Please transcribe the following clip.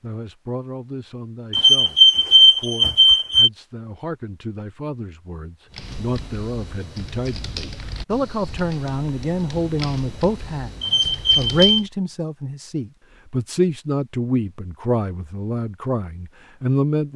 thou hast brought all this on thyself. For hadst thou hearkened to thy father's words, naught thereof had betided thee. Dólokhov turned round and again, holding on with both hands, arranged himself in his seat. But ceased not to weep and cry with a loud crying, and lament